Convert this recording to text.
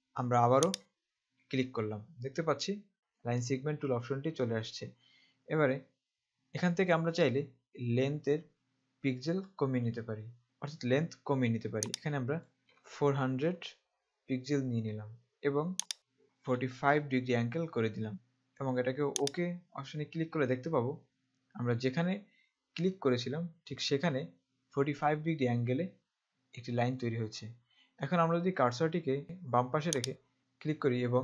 আমরা আবারও ক্লিক করলাম, দেখতে পাচ্ছি লাইন সেগমেন্ট টুল অপশনটি চলে আসছে। এবারে এখান থেকে আমরা চাইলে লেন্থের পিক্সেল কমিয়ে নিতে পারি, অর্থাৎ লেন্থ কমিয়ে নিতে পারি। এখানে আমরা 400 পিক্সেল নিয়ে নিলাম এবং 45 ডিগ্রি অ্যাঙ্গেল করে দিলাম এবং এটাকে ওকে অপশনে ক্লিক করে দেখতে পাবো আমরা যেখানে ক্লিক করেছিলাম ঠিক সেখানে 45 ডিগ্রি অ্যাঙ্গেলে একটি লাইন তৈরি হয়েছে। এখন আমরা যদি কার্সরটিকে বাম পাশে রেখে ক্লিক করি এবং